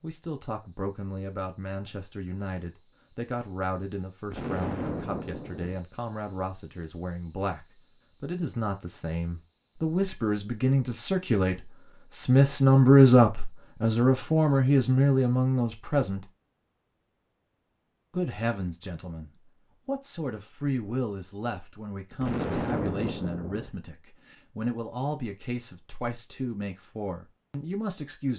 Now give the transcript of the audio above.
We still talk brokenly about Manchester United. They got routed in the first round of the Cup yesterday, and Comrade Rossiter is wearing black. But it is not the same. The whisper is beginning to circulate. Smith's number is up. As a reformer, he is merely among those present. Good heavens, gentlemen! What sort of free will is left when we come to tabulation and arithmetic, when it will all be a case of twice 2 make 4? You must excuse